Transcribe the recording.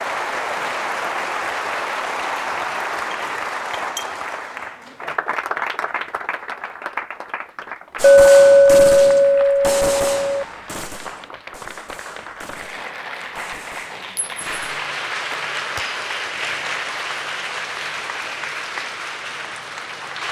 (no speech)